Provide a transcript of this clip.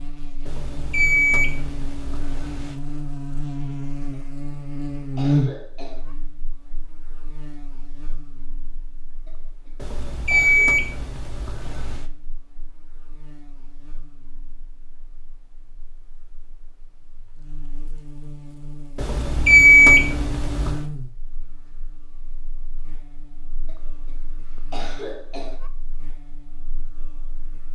(no speech)